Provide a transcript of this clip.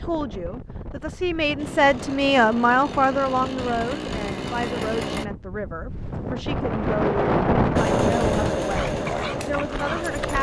told you that the Sea Maiden said to me a mile farther along the road, and by the road she meant the river, for she couldn't go by rail another way, there was another herd of cattle